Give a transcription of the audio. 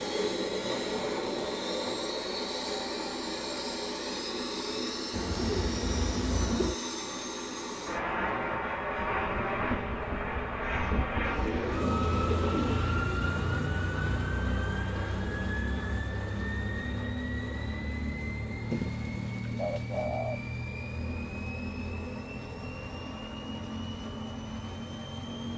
(no speech)